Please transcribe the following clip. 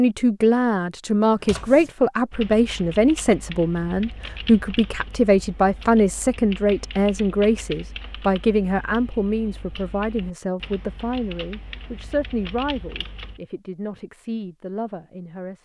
only too glad to mark his grateful approbation of any sensible man who could be captivated by Fanny's second-rate airs and graces, by giving her ample means for providing herself with the finery which certainly rivalled, if it did not exceed, the lover in her estimation.